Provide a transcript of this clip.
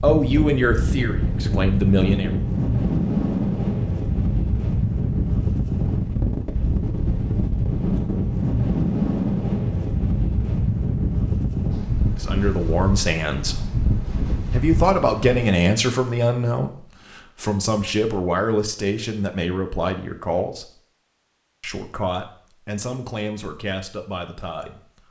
Oh, you and your theory, exclaimed the millionaire. It's under the warm sands. Have you thought about getting an answer from the unknown? From some ship or wireless station that may reply to your calls? Short caught, and some clams were cast up by the tide.